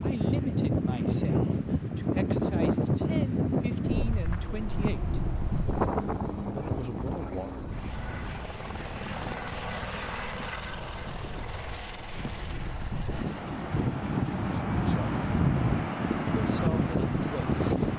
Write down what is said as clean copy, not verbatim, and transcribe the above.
I limited myself to exercises 10, 15, and 28. Then it was a bottle water. Sorry. Put yourself in a place